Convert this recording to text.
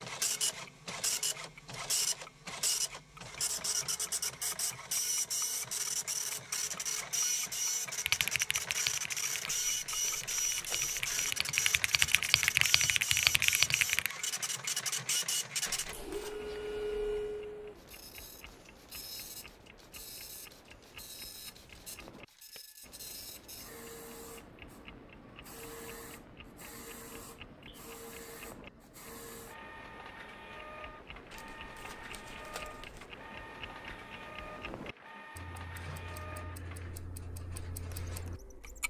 (no speech)